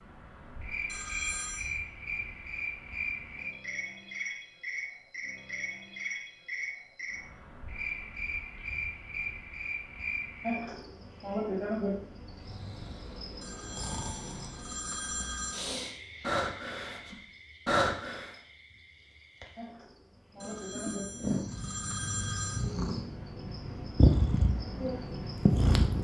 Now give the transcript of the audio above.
(no speech)